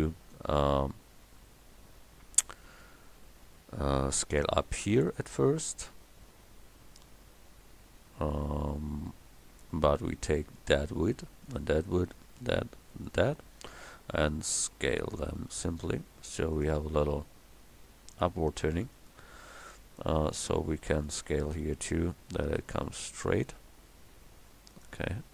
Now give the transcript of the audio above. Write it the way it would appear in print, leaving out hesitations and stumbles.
scale up here at first, but we take that width and that width, that, and scale them simply, so we have a little upward turning. So we can scale here too, that it comes straight. Okay,